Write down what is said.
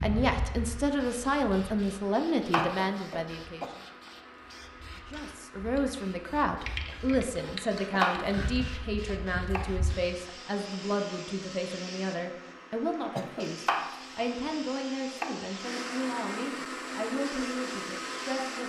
And yet, instead of the silence and the solemnity demanded by the occasion, jests arose from the crowd. "Listen," said the Count, and deep hatred mounted to his face, as the blood would to the face of any other. "I will not refuse. I intend going there soon, and from the new army I will communicate it, just as